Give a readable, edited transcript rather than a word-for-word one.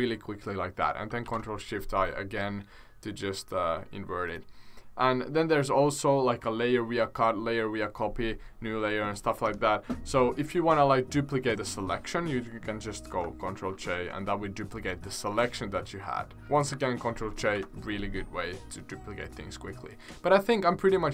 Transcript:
really quickly like that, and then Ctrl-Shift-I again to just invert it. And then there's also like a layer via cut, layer via copy, new layer and stuff like that. So if you want to like duplicate a selection, you can just go Ctrl-J, and that will duplicate the selection that you had. Once again, Ctrl-J, really good way to duplicate things quickly. But I think I'm pretty much